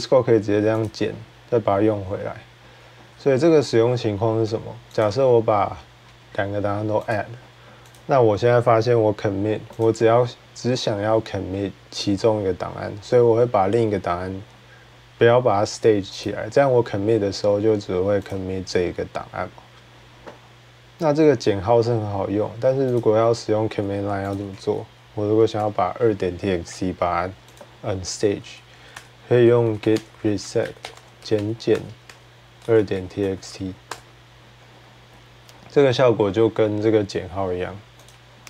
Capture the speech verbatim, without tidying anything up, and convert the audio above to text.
Xcode 可以直接这样剪，再把它用回来。所以这个使用情况是什么？假设我把两个档案都 add， 那我现在发现我 commit， 我只要只想要 commit 其中一个档案，所以我会把另一个档案不要把它 stage 起来，这样我 commit 的时候就只会 commit 这一个档案嘛。那这个减号是很好用，但是如果要使用 command line 要怎么做？我如果想要把 二点 txt 把它 unstage， 可以用 git reset 减减 二点 txt， 这个效果就跟这个减号一样。